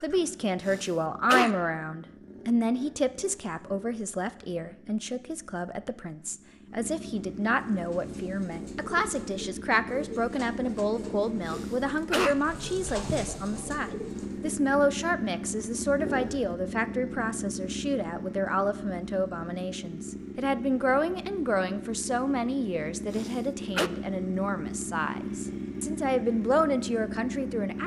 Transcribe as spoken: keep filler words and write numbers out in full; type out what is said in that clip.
The beast can't hurt you while I'm around." And then he tipped his cap over his left ear and shook his club at the prince, as if he did not know what fear meant. A classic dish is crackers broken up in a bowl of cold milk with a hunk of Vermont cheese like this on the side. This mellow, sharp mix is the sort of ideal the factory processors shoot at with their alla pimento abominations. It had been growing and growing for so many years that it had attained an enormous size. "Since I have been blown into your country through an